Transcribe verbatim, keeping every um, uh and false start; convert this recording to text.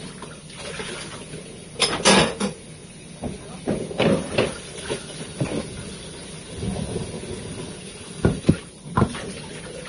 (no speech)